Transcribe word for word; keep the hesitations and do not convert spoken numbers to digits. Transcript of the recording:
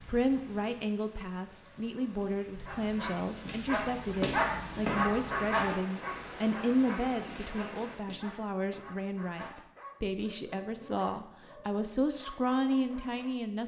Prim, right-angled paths, neatly bordered with clamshells, intersected it like moist bread ribbons, and in the beds between old-fashioned flowers ran riot. "Babies she ever saw. I was so scrawny and tiny and nothing